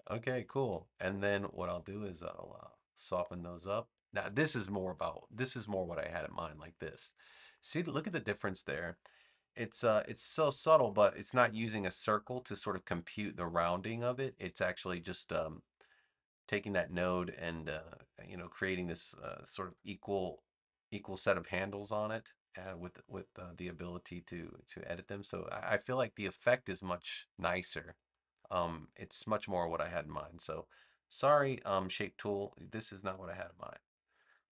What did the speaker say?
Okay, cool. And then what I'll do is I'll soften those up. Now this is more what I had in mind, like this. See, look at the difference there. It's so subtle, but it's not using a circle to sort of compute the rounding of it. It's actually just taking that node and you know, creating this sort of equal set of handles on it, with the ability to edit them. So I feel like the effect is much nicer. It's much more what I had in mind. So sorry, Shape Tool, this is not what I had in mind.